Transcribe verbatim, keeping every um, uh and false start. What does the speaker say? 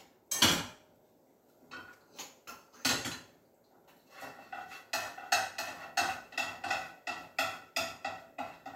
(no speech)